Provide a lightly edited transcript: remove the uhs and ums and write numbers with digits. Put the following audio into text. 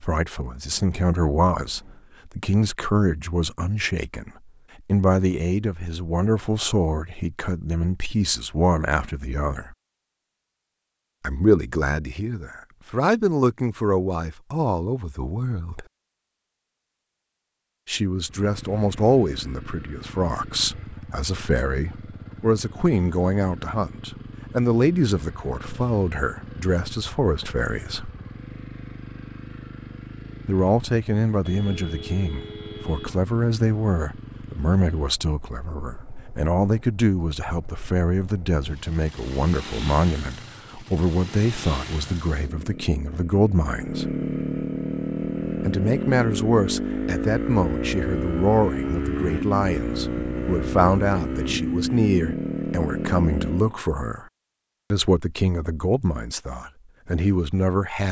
Frightful as this encounter was, the King's courage was unshaken, and by the aid of his wonderful sword he cut them in pieces one after the other. "I'm really glad to hear that, for I've been looking for a wife all over the world." She was dressed almost always in the prettiest frocks, as a fairy or as a queen going out to hunt, and the ladies of the court followed her, dressed as forest fairies. They were all taken in by the image of the King, for clever as they were, the mermaid was still cleverer, and all they could do was to help the fairy of the desert to make a wonderful monument over what they thought was the grave of the king of the gold mines. And to make matters worse, at that moment she heard the roaring of the great lions, who had found out that she was near and were coming to look for her. That is what the king of the gold mines thought, and he was never happy